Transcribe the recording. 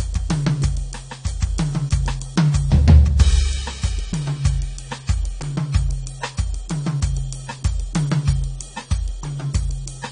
(no speech)